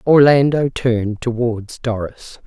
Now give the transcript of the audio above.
Orlando turned towards Doris.